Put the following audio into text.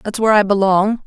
That's where I belong.